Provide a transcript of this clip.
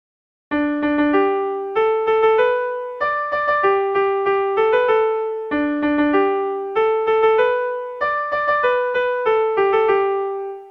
(no speech)